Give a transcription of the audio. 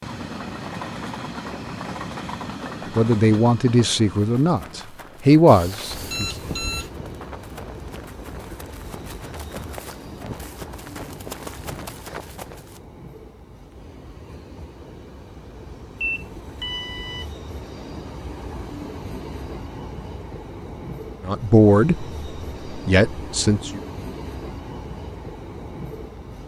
whether they wanted his secret or not. He was. Not bored yet, since you